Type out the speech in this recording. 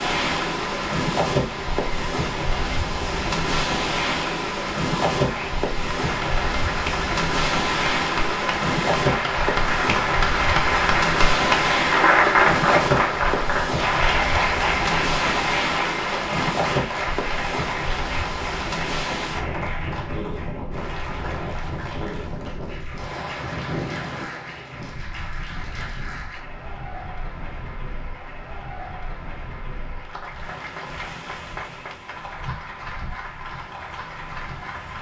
(no speech)